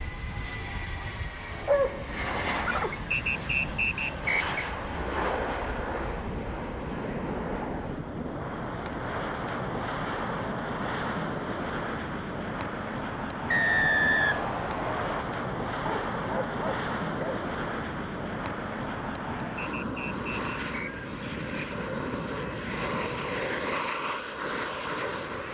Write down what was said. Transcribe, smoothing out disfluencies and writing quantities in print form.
(no speech)